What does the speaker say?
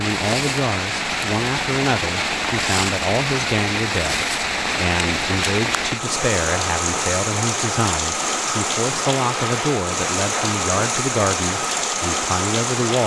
In all the jars, one after another, he found that all his gang were dead, and, enraged to despair at having failed in his design, he forced the lock of a door that led from the yard to the garden, and climbing over the wall,